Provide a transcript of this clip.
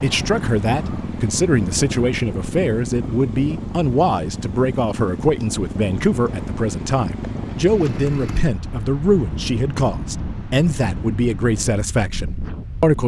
It struck her that, considering the situation of affairs, it would be unwise to break off her acquaintance with Vancouver at the present time. Jo would then repent of the ruin she had caused, and that would be a great satisfaction. Article